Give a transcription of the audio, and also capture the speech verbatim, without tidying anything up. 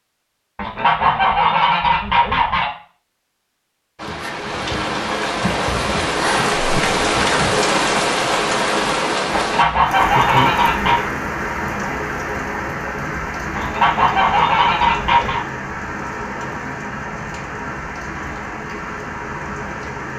(no speech)